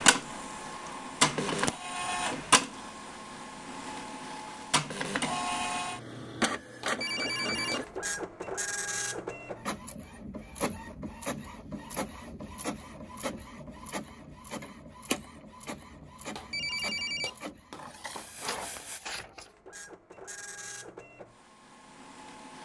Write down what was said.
(no speech)